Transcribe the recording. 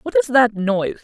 What is that noise?